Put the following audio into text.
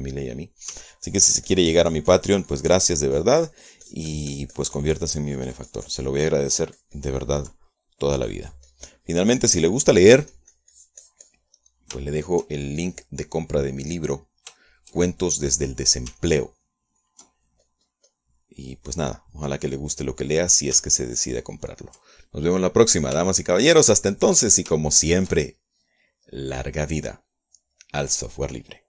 Milei a mí. Así que si se quiere llegar a mi Patreon, pues gracias de verdad. Y pues conviértase en mi benefactor. Se lo voy a agradecer de verdad toda la vida. Finalmente, si le gusta leer, pues le dejo el link de compra de mi libro, Cuentos desde el desempleo. Y pues nada, ojalá que le guste lo que lea si es que se decide a comprarlo. Nos vemos la próxima, damas y caballeros. Hasta entonces y como siempre, larga vida al software libre.